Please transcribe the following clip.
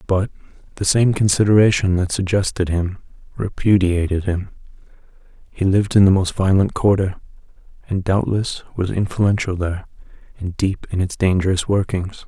but the same consideration that suggested him repudiated him. He lived in the most violent quarter, and doubtless was influential there, and deep in its dangerous workings.